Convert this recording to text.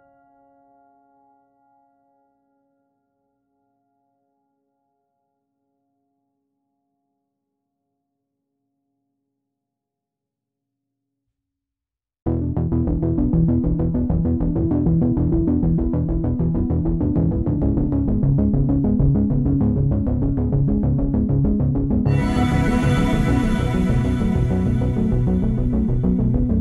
(no speech)